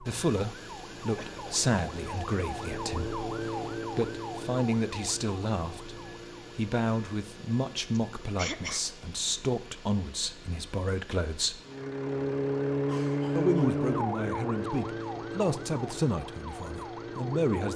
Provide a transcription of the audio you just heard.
The Fuller looked sadly and gravely at him, but finding that he still laughed, he bowed with much mock politeness and stalked onwards in his borrowed clothes. "The wing was broken by a heron's beak last Sabbath se'nnight, Holy Father, and Mary has